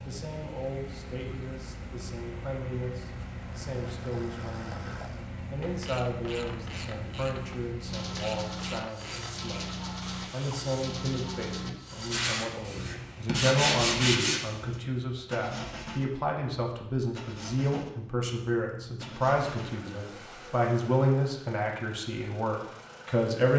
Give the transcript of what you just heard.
The same old stateless, the same cleanliness, the same stillness around me. And inside there was the same furniture, the same walls, sounds, and smells, and the same timid faces, only somewhat older. As a general on duty on Kutuzov's staff, he applied himself to business with zeal and perseverance, and surprised Kutuzov by his willingness and accuracy in work, because everything